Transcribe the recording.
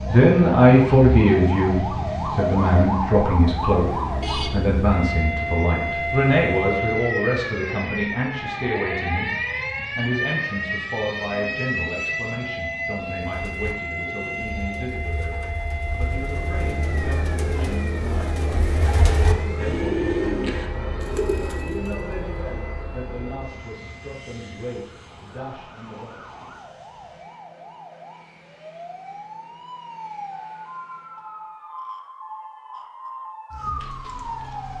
"Then I forgive you," said the man, dropping his cloak and advancing to the light. René was, with all the rest of the company, anxiously awaiting him, and his entrance was followed by a general exclamation. Dante might have waited until the evening visit was over, but he was afraid that the observation that the last was struck on his way, dashed on the box.